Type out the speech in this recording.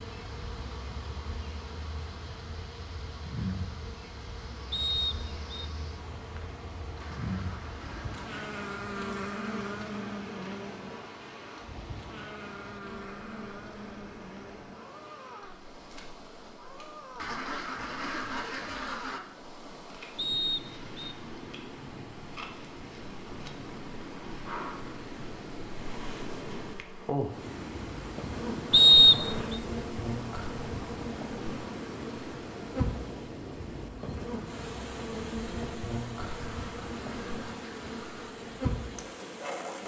Oh,